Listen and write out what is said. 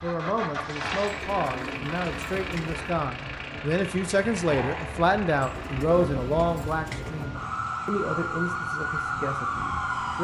There were moments when the smoke paused and mounted straight into the sky. Then, a few seconds later, it flattened out and rose in a long black stream. Many other instances of his sagacity